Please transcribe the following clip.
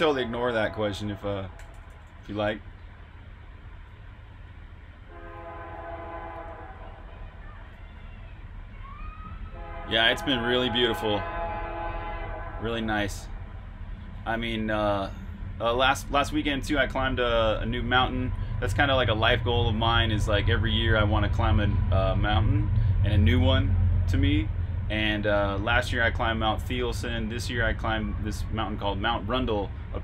totally ignore that question if you like. Yeah, it's been really beautiful, really nice. I mean, last weekend too, I climbed a new mountain. That's kind of like a life goal of mine. Is like every year I want to climb a mountain, and a new one to me. And last year I climbed Mount Thielsen. This year I climbed this mountain called Mount Rundle